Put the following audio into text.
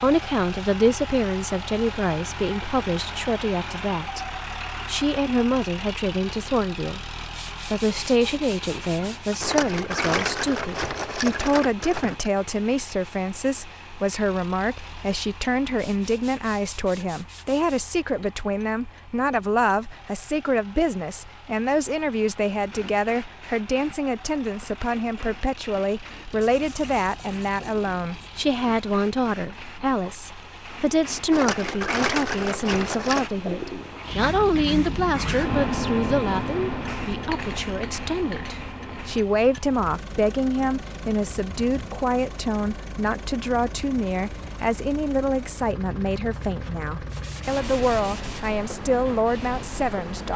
on account of the disappearance of Jenny Brice being published shortly after that. She and her mother had driven to Thornville, but the station agent there was surly as well as stupid. "You told a different tale to me, Sir Francis," was her remark, as she turned her indignant eyes toward him. "They had a secret between them, not of love, a secret of business, and those interviews they had together, her dancing attendance upon him perpetually, related to that and that alone." She had one daughter, Alice, who did stenography and typing as a means of livelihood, not only in the Blaster but through the Latham, the aperture extended. She waved him off, begging him, in a subdued, quiet tone, not to draw too near, as any little excitement made her faint now. "The world, I am still Lord Mount Severn's daughter."